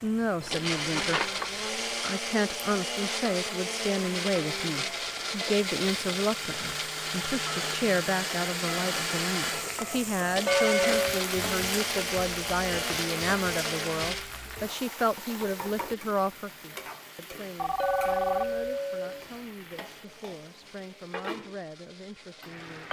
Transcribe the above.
No, said Midwinter. I can't honestly say it would stand in the way with me. He gave the answer reluctantly, and pushed his chair back out of the light of the lamp. If he had, so intensely did her youthful blood desire to be enamored of the world, that she felt he would have lifted her off her feet. Plainly, my one motive for not telling you this before sprang from my dread of interesting you